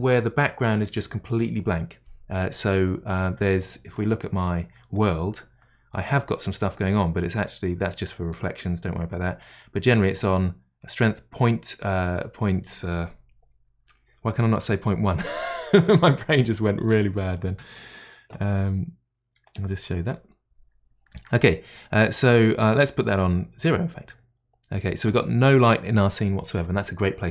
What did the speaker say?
where the background is just completely blank. If we look at my world, I have got some stuff going on, but it's actually, that's just for reflections, don't worry about that. But generally it's on a strength point, why can I not say 0.1? My brain just went really bad then. I'll just show you that. Okay, let's put that on 0 in fact. Okay, so we've got no light in our scene whatsoever, and that's a great place